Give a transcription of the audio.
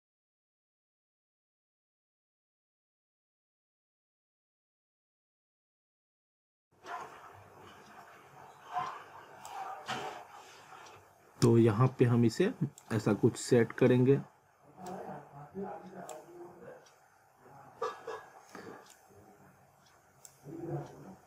तो यहाँ पे हम इसे ऐसा कुछ सेट करेंगे।